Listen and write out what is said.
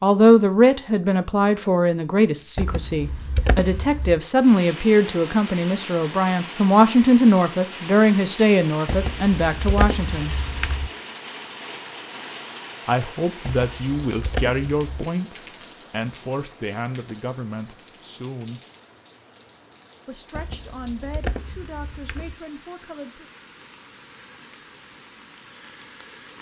Although the writ had been applied for in the greatest secrecy, a detective suddenly appeared to accompany Mr. O'Brien from Washington to Norfolk during his stay in Norfolk and back to Washington. I hope that you will carry your point and force the hand of the government soon. Was stretched on bed, 2 doctors, matron, 4 colored...